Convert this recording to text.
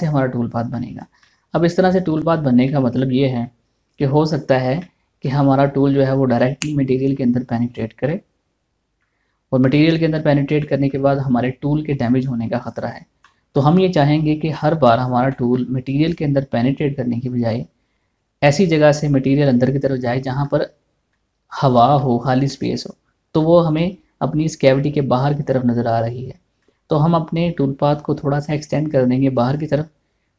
से हमारा tool path बनेगा। अब इस तरह से टूल पाथ बनने का मतलब ये है कि हो सकता है कि हमारा टूल जो है वो डायरेक्टली मटेरियल के अंदर पेनिट्रेट करे, और मटेरियल के अंदर पेनिट्रेट करने के बाद हमारे टूल के डैमेज होने का ख़तरा है। तो हम ये चाहेंगे कि हर बार हमारा टूल मटेरियल के अंदर पेनिट्रेट करने की बजाय ऐसी जगह से मटेरियल अंदर की तरफ जाए जहाँ पर हवा हो, खाली स्पेस हो, तो वो हमें अपनी इस कैविटी के बाहर की तरफ नज़र आ रही है। तो हम अपने टूल पाथ को थोड़ा सा एक्सटेंड कर देंगे बाहर की तरफ,